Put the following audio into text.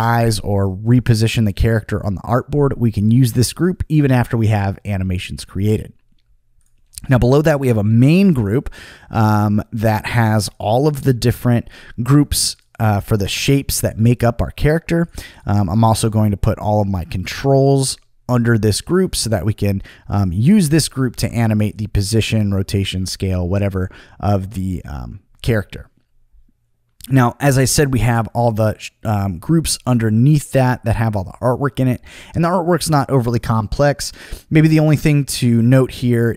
eyes or reposition the character on the artboard, we can use this group even after we have animations created. Now below that, we have a main group that has all of the different groups for the shapes that make up our character. I'm also going to put all of my controls under this group so that we can use this group to animate the position, rotation, scale, whatever of the character. Now, as I said, we have all the groups underneath that have all the artwork in it, and the artwork's not overly complex. Maybe the only thing to note here